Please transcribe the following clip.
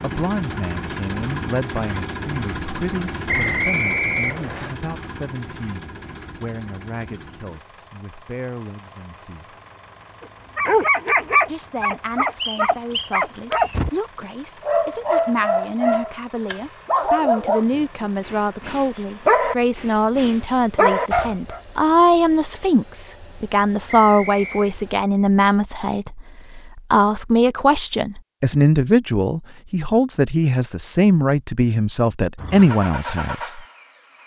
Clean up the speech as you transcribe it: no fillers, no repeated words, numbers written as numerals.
A blond man came in, led by an extremely pretty but effeminate youth of about 17, wearing a ragged kilt and with bare legs and feet. Just then Anne exclaimed very softly, "Look, Grace, isn't that Marion in her cavalier?" Bowing to the newcomers rather coldly, Grace and Arline turned to leave the tent. "I am the Sphinx," began the faraway voice again in the mammoth head. "Ask me a question." As an individual, he holds that he has the same right to be himself that anyone else has.